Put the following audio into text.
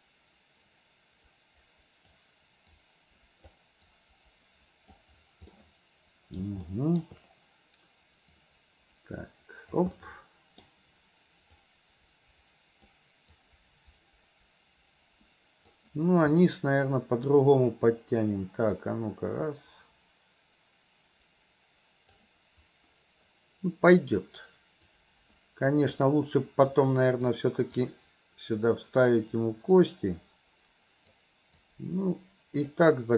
Так, оп. Ну, а низ, наверное, по-другому подтянем. Так, а ну-ка, раз. Ну, пойдет. Конечно, лучше потом, наверное, все-таки сюда вставить ему кости. Ну, и так